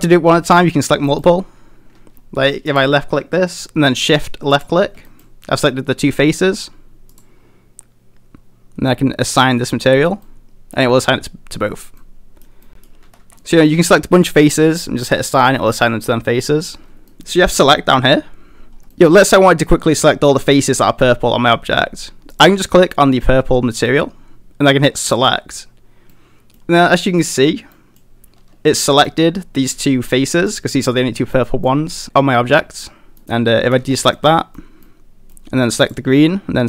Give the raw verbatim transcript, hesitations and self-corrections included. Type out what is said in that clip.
To do it one at a time, you can select multiple. Like if I left click this and then shift left click, I've selected the two faces. And I can assign this material and it will assign it to, to both. So you know, you can select a bunch of faces and just hit assign, it will assign them to them faces. So you have select down here. You know, let's say I wanted to quickly select all the faces that are purple on my object. I can just click on the purple material and I can hit select. Now as you can see, it's selected these two faces because these are the only two purple ones on my object. And uh, if I deselect that and then select the green and then